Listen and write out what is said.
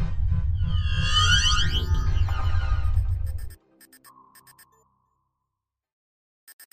(no speech)